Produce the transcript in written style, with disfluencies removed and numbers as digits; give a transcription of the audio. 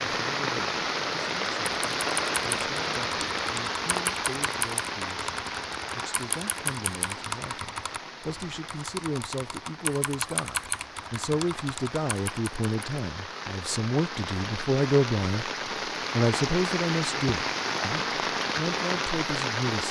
which does not come to man to welcome, lest he should consider himself the equal of his God, and so refuse to die at the appointed time. I have some work to do before I go blind, and I suppose that I must do it. And God told us of here to